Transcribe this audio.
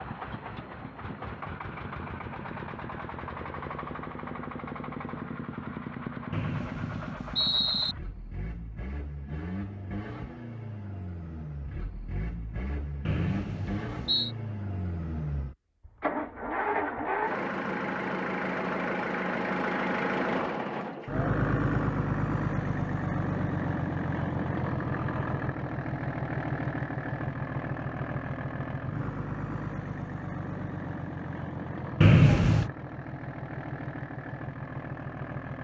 (no speech)